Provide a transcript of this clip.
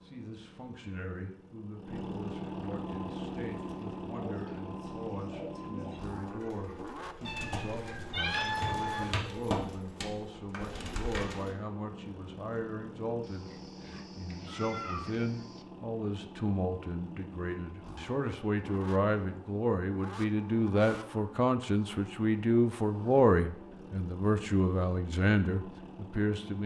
See this functionary who the people of this reluctant state with wonder and awe in his very door. He keeps off his robe and falls so much lower by how much he was higher exalted. In himself within, all is tumult and degraded. The shortest way to arrive at glory would be to do that for conscience which we do for glory. And the virtue of Alexander appears to me